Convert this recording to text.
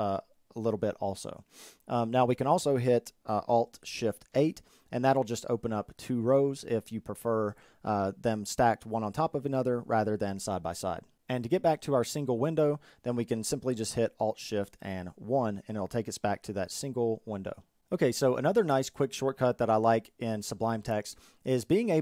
a little bit also. Now we can also hit Alt-Shift-8, and that'll just open up 2 rows if you prefer them stacked one on top of another rather than side by side. And to get back to our single window, then we can simply just hit Alt-Shift and 1, and it'll take us back to that single window. Okay, so another nice quick shortcut that I like in Sublime Text is being able